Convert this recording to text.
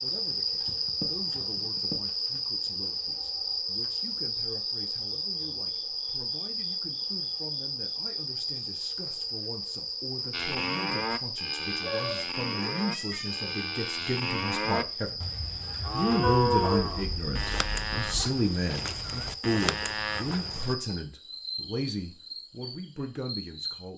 Whatever the case, those are the words of my frequent soliloquies, which you can paraphrase however you like, provided you conclude from them that I understand disgust for oneself, or the torment of conscience which arises from the uselessness of the gifts given to us by heaven. You know that I'm ignorant, a silly man, a fool, impertinent, lazy, what we Burgundians call